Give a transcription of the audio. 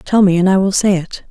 Tell me and I will say it.